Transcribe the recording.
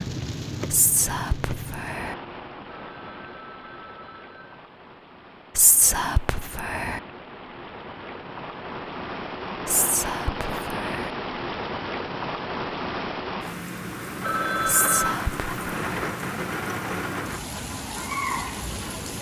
Subver. Subver. Subver.